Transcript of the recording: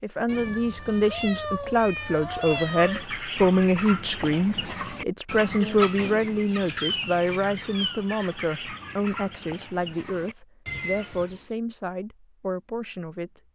If under these conditions a cloud floats overhead, forming a heat screen, its presence will be readily noticed by a rise in the thermometer, own axis like the Earth, therefore the same side, or a portion of it,